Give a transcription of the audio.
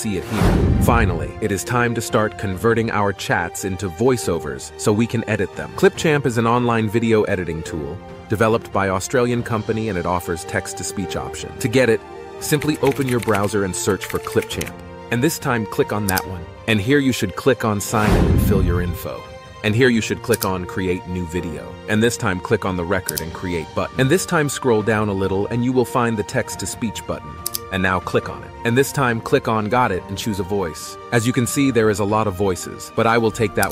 see it here. Finally, it is time to start converting our chats into voiceovers so we can edit them. Clipchamp is an online video editing tool developed by Australian company, and it offers text-to-speech option. To get it, simply open your browser and search for Clipchamp. And this time click on that one. And here you should click on sign in and fill your info. And here you should click on create new video. And this time click on the record and create button. And this time scroll down a little and you will find the text-to-speech button. And now click on it. And this time click on got it and choose a voice. As you can see, there is a lot of voices, but I will take that